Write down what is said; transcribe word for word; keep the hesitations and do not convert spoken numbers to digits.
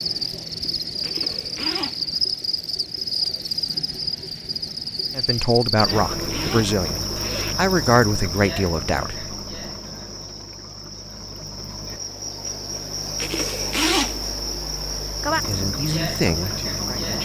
I've been told about Rock, the Brazilian. I regard with a great deal of doubt. It is an easy thing to